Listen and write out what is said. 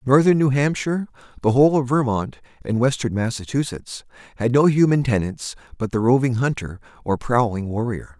Northern New Hampshire, the whole of Vermont, and western Massachusetts had no human tenants but the roving hunter or prowling warrior.